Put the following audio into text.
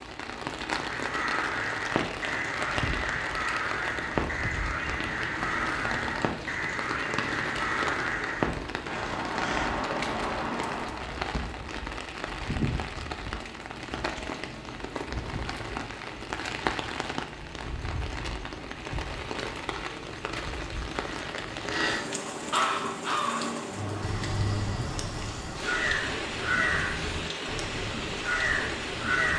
(no speech)